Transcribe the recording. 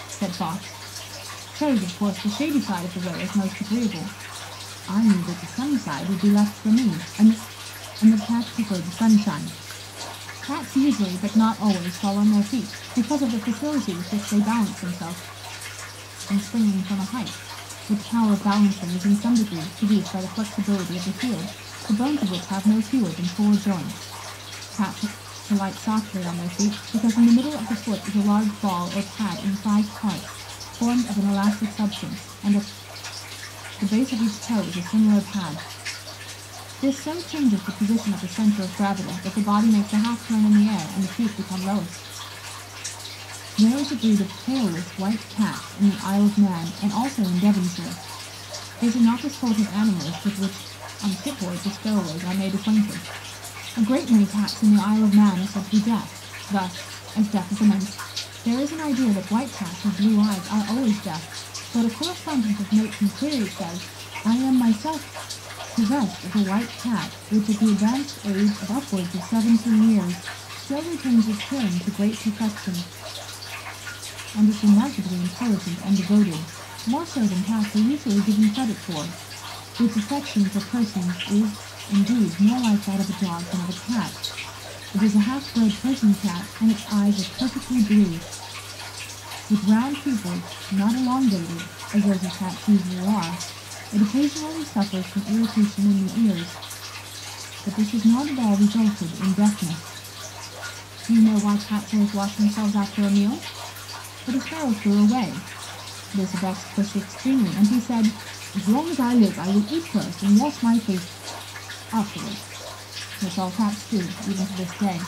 said Fox. Trade, of course, the shady side of the way is most agreeable. I knew that the sunny side would be left for me, and the cats preferred the sunshine. Cats usually, but not always, fall on their feet, because of the facility with which they balance themselves. In springing from a height, the power of balancing is in some degree produced by the flexibility of the heel, the bones of which have no fewer than 4 joints. Cats alight softly on their feet, because in the middle of the foot is a large ball or pad in 5 parts, formed of an elastic substance, and at the base of each toe is a similar pad. This so changes the position of the center of gravity that the body makes a half turn in the air and the feet become lowest. There is a breed of tailless white cats in the Isle of Man and also in Devonshire. These are not the sort of animals with which on shipboard the stowaways are made acquainted. A great many cats in the Isle of Man are said to be deaf. Thus, as deaf as immense, there is an idea that white cats with blue eyes are always deaf, but a correspondent of Notes and Queries says, I am myself possessed of a white cat, which at the advanced age of upwards of 17 years still retains its hearing to great perfection, and is remarkably intelligent and devoted, more so than cats are usually given credit for. Its affection for persons is, indeed, more like that of a dog than of a cat. It is a half-bred Persian cat, and its eyes are perfectly blue, with round pupils, not elongated, as those of cats usually are. It occasionally suffers from irritation in the ears, but this has not at all resulted in deafness. Do you know why cats always wash themselves after a meal? For the sparrows flew away. This vexed Puss extremely, and he said, As long as I live, I will eat first and wash my face afterwards. Which all cats do, even to this day.